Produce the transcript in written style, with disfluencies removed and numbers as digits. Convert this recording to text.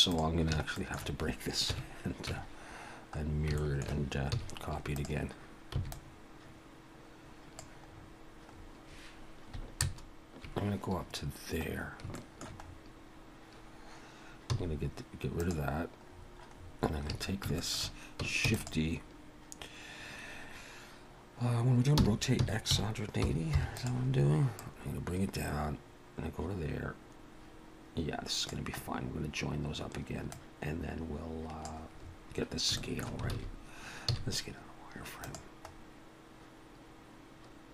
So I'm going to actually have to break this and mirror it and copy it again. I'm going to go up to there. I'm going to get rid of that. And I'm going to take this Shift-D. What are we doing? Rotate X 180. Is that what I'm doing? I'm going to bring it down. And I go to there. Yeah, this is going to be fine. We're going to join those up again. And then we'll get the scale right. Let's get a wireframe.